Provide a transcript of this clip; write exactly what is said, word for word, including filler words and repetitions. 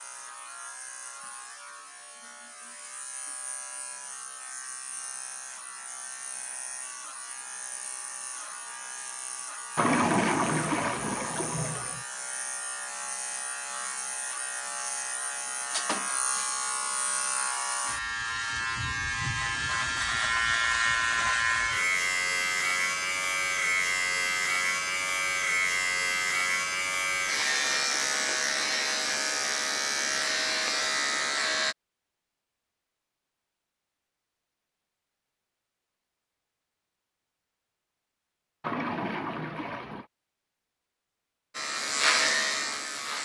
(no speech)